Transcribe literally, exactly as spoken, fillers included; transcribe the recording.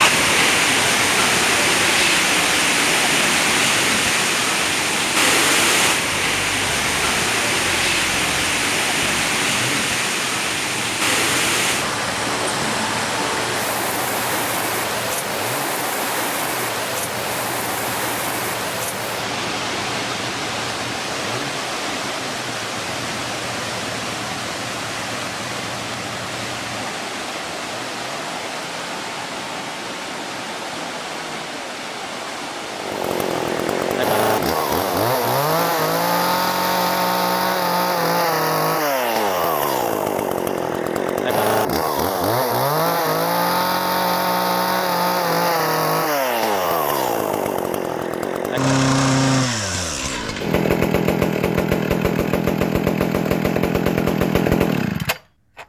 (no speech)